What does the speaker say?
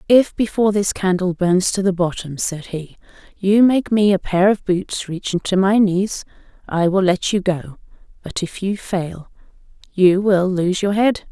"If before this candle burns to the bottom," said he, "you make me a pair of boots reaching to my knees, I will let you go. But if you fail, you will lose your head."